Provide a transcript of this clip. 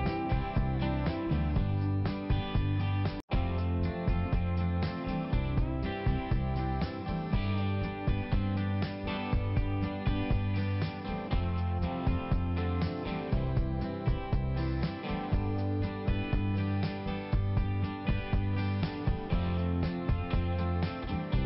(no speech)